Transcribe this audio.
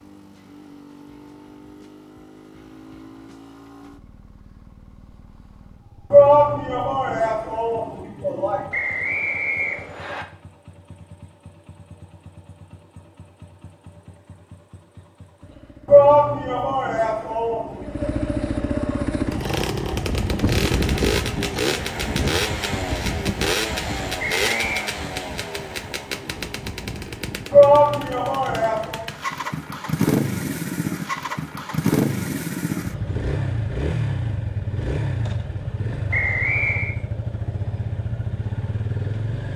(no speech)